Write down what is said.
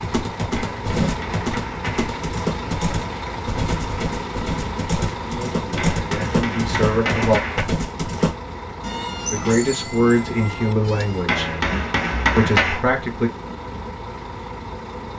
The server come up. The greatest words in human language, which is practically